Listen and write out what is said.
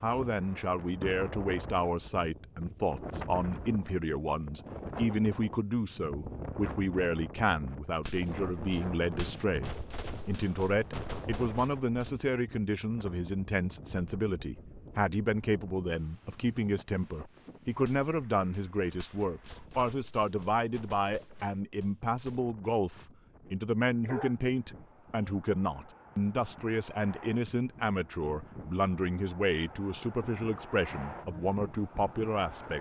How then shall we dare to waste our sight and thoughts on inferior ones, even if we could do so, which we rarely can without danger of being led astray? In Tintoret, it was one of the necessary conditions of his intense sensibility. Had he been capable then of keeping his temper, he could never have done his greatest works. Artists are divided by an impassable gulf into the men who can paint and who cannot. Industrious and innocent amateur blundering his way to a superficial expression of one or two popular aspects